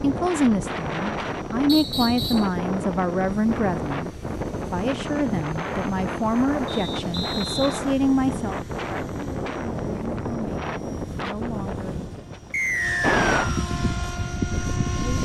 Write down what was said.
In closing this theme, I may quiet the minds of our reverend brethren if I assure them that my former objection to associating myself no longer